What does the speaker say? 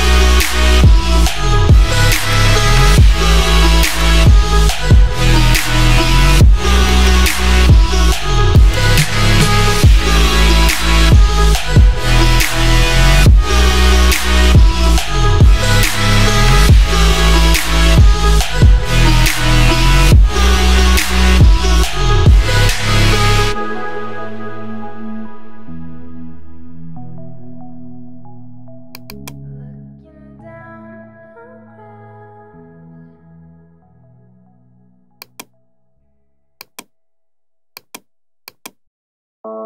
(no speech)